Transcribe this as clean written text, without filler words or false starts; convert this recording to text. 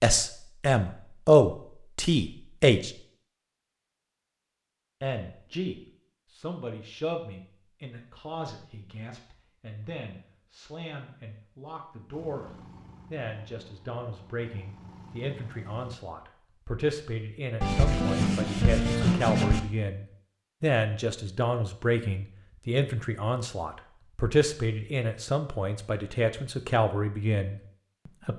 S-M-O-T-H. N-G. Somebody shoved me in the closet, he gasped, and then slammed and locked the door. Then, just as dawn was breaking, the infantry onslaught, participated in at some point by detachments of cavalry, began. Then, just as dawn was breaking, the infantry onslaught, participated in at some points by detachments of cavalry, began.